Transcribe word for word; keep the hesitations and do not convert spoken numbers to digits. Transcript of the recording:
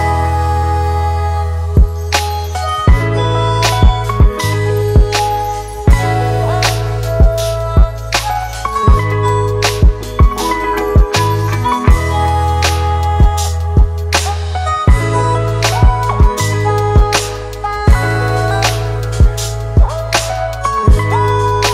(no speech)